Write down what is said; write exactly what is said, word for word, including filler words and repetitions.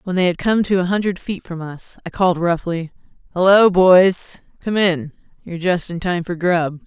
When they had come to a hundred feet from us, I called roughly, "Hello, boys. Come in. You're just in time for grub."